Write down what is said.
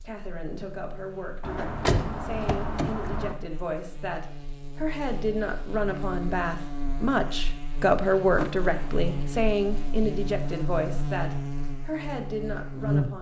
Catherine took up her work directly, saying in a dejected voice that her head did not run upon Bath much.